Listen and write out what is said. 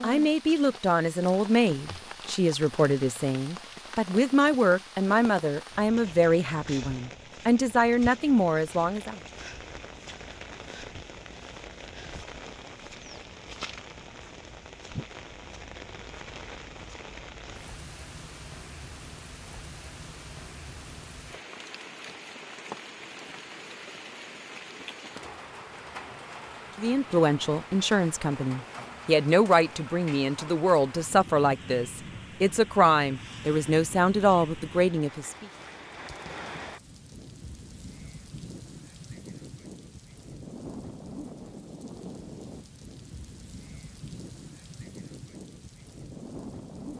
"I may be looked on as an old maid," she is reported as saying, "but with my work and my mother, I am a very happy one, and desire nothing more as long as I..." The influential insurance company. "He had no right to bring me into the world to suffer like this. It's a crime." There was no sound at all but the grating of his speech.